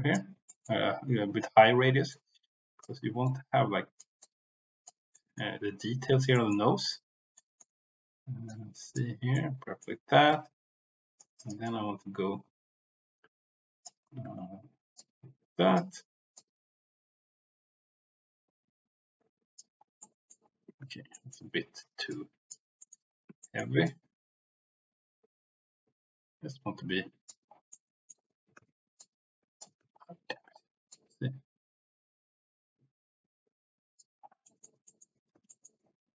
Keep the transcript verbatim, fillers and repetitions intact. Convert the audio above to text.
here uh, with high radius, because you want to have like uh, the details here on the nose. And let's see here, perhaps like that. And then I want to go uh, like that. Okay, it's a bit too heavy. Just want to be. See.